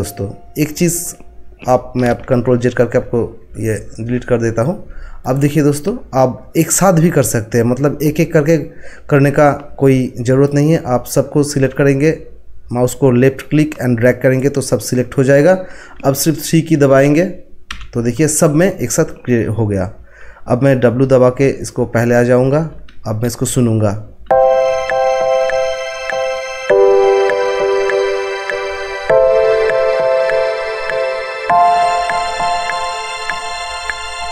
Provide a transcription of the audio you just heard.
दोस्तों एक चीज़ मैं आप कंट्रोल जेड करके आपको ये डिलीट कर देता हूँ। अब देखिए दोस्तों, आप एक साथ भी कर सकते हैं, मतलब एक एक करके करने का कोई ज़रूरत नहीं है। आप सबको सिलेक्ट करेंगे, माउस को लेफ़्ट क्लिक एंड ड्रैग करेंगे तो सब सिलेक्ट हो जाएगा। अब सिर्फ 3 की दबाएंगे तो देखिए सब में एक साथ क्लियर हो गया। अब मैं W दबा के इसको पहले आ जाऊँगा। अब मैं इसको सुनूँगा।